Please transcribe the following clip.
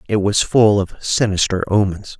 It was full of sinister omens.